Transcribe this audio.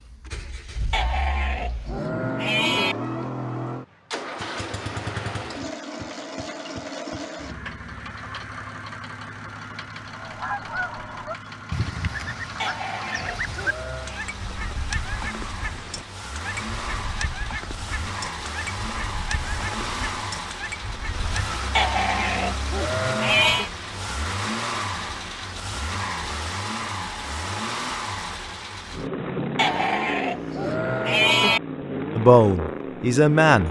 Bone is a man